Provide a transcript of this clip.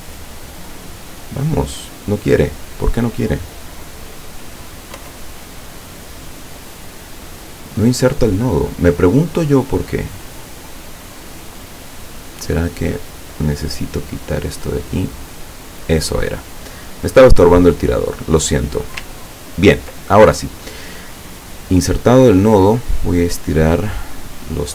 Vamos, no quiere. ¿Por qué no quiere? No inserta el nodo. Me pregunto yo por qué. ¿Será que necesito quitar esto de aquí? Eso era. Me estaba estorbando el tirador. Lo siento. Bien, ahora sí. Insertado el nodo, voy a estirar los